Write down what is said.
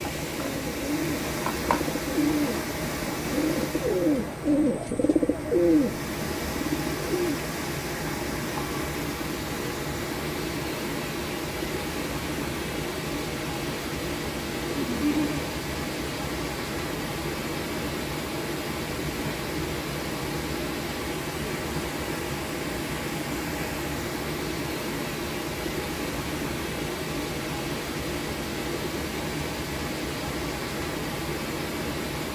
(no speech)